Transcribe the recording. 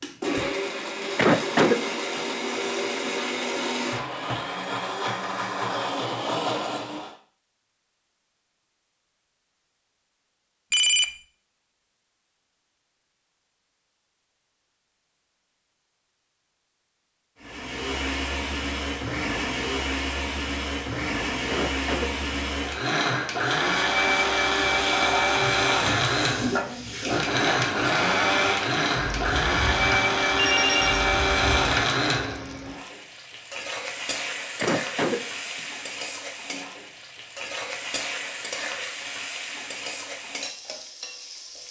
(no speech)